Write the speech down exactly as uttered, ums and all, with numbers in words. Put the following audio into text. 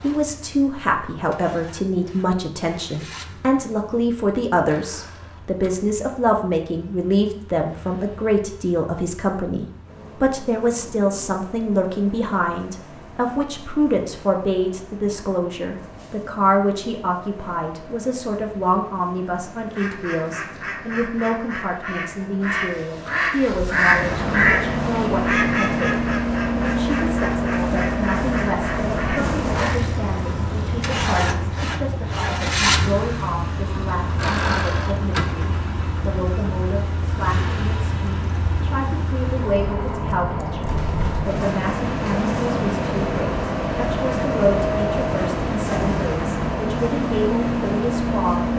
He was too happy, however, to need much attention, and luckily for the others, the business of lovemaking relieved them from a great deal of his company. But there was still something lurking behind, of which prudence forbade the disclosure. The car which he occupied was a sort of long omnibus on eight wheels, and with no compartments in the interior. Here was knowledge in which no one could enter. She was sensible that nothing less than a perfect understanding between the parties could justify that he rolling off this last envelope of mystery. The locomotive slashed in its speed, tried to clear the way with its cowcatcher, but the mass of animals was too great. Such was the road to be traversed in seven days, which would enable Phileas Fogg